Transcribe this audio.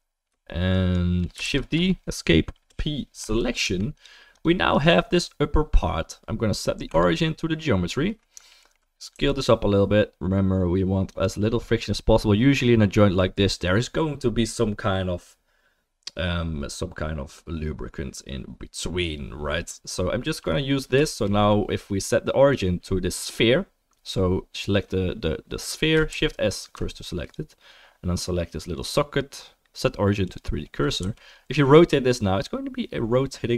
and Shift D, Escape P selection, we now have this upper part. I'm going to set the origin to the geometry. Scale this up a little bit. Remember, we want as little friction as possible. Usually in a joint like this, there is going to be some kind of lubricant in between, right? So I'm just going to use this. So now if we set the origin to this sphere, so select the sphere, Shift S, cursor selected, and then select this little socket, set origin to 3D cursor. If you rotate this now, it's going to be rotating